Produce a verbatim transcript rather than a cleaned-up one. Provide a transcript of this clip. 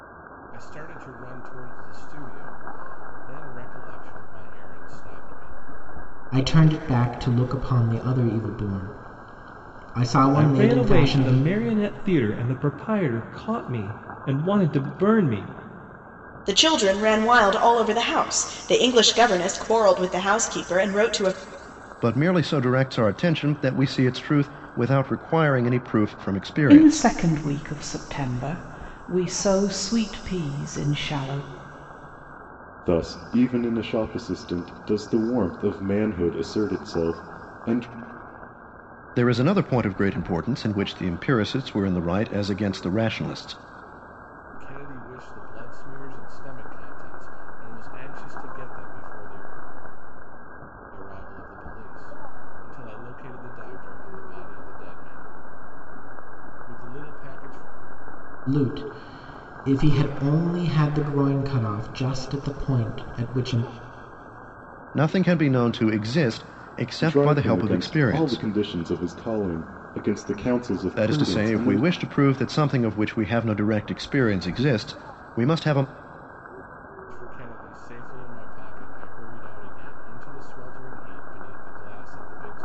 I started to run towards the studio. Then recollection of my errand stopped me. I turned it back to look upon the other evilborn. I saw one I ran away to the Marionette Theater, and the proprietor caught me and wanted to burn me. The children ran wild all over the house. The English governess quarreled with the housekeeper and wrote to a... But merely so directs our attention that we see its truth without requiring any proof from experience. In the second week of September, we sow sweet peas in shallow. Thus, even in a shop assistant, does the warmth of manhood assert itself, and... There is another point of great importance in which the empiricists were in the right as against the rationalists. Kennedy wished the blood smears and stomach contents, and was anxious to get them before the arrival of the police, until I located the doctor and the body of the dead man. With the little package... Loot. If he had only had the groin cut off just at the point at which... Him... Nothing can be known to exist except by the help of experience. All the conditions of his calling, against the counsels of... That is to say, if we wish to prove that something of which we have no direct experience exists, we must have a... For Kennedy safely in my pocket, I hurried out again into the sweltering heat beneath the glass of the big